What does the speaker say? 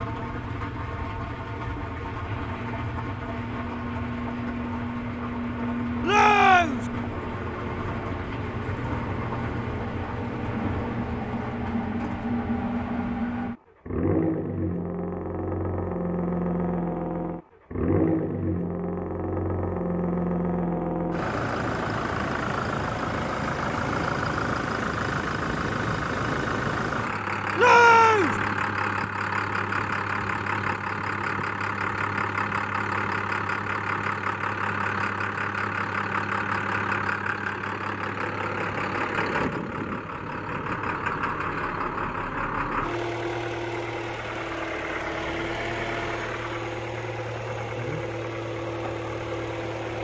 (no speech)